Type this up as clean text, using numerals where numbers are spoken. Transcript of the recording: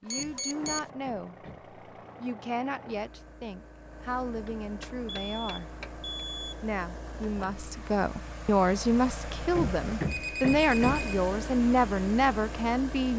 You do not know. You cannot yet think how living and true they are. Now you must go. Yours, you must kill them. Then they are not yours and never, never can be